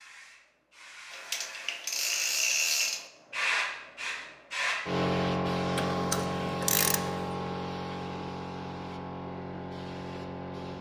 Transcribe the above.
(no speech)